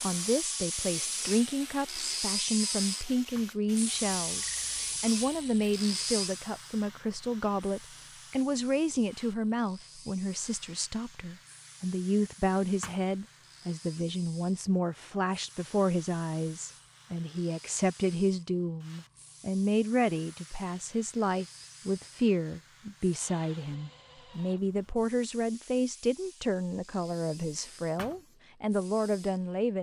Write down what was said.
On this, they placed drinking cups fashioned from pink and green shells, and one of the maidens filled a cup from a crystal goblet and was raising it to her mouth when her sister stopped her, and the youth bowed his head as the vision once more flashed before his eyes, and he accepted his doom and made ready to pass his life with fear beside him. Maybe the porter's red face didn't turn the color of his frill, and the Lord of Dunlaven